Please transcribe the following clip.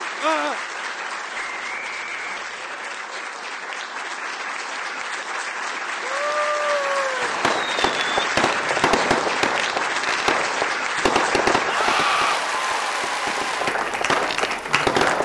(no speech)